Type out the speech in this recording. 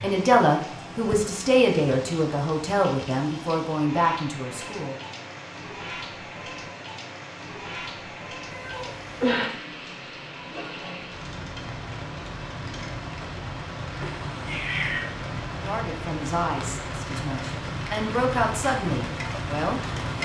and Adela, who was to stay a day or two at the hotel with them before going back into her school. Darted from his eyes, and broke out suddenly. Well,